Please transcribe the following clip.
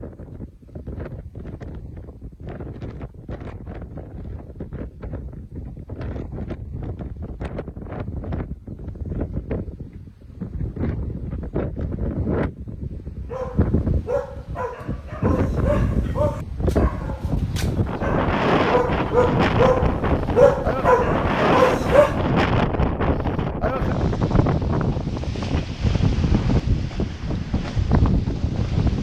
(no speech)